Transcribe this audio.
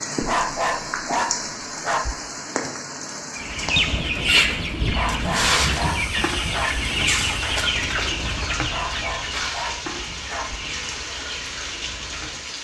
(no speech)